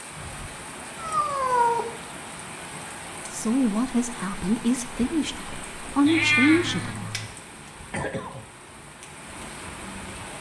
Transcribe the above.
So what has happened is finished, unchangeable.